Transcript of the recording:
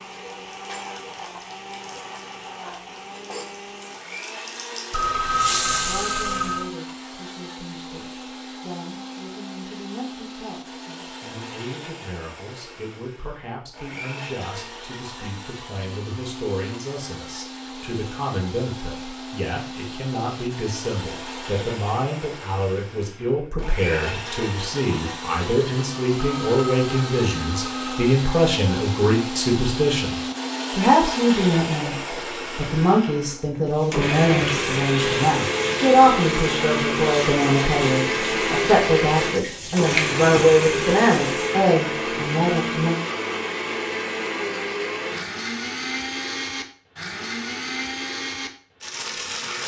Welcome to Precision Script. Then, looking into the empty text. In the age of miracles, it would perhaps be unjust to dispute the claim of the historian Zosimus to the common benefit. Yet it cannot be dissembled that the mind of Alaric was ill prepared to receive, either in sleeping or waking visions, the impression of Greek superstition. Perhaps you do not know, but the monkeys think that all the bananas belong to them. He had often pushed over for a banana peddler, upset their basket, and then run away with the bananas. And right after night.